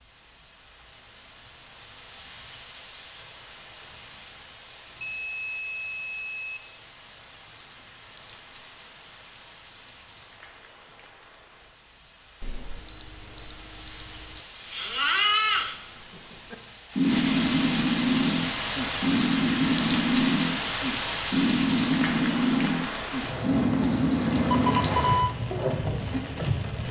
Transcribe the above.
(no speech)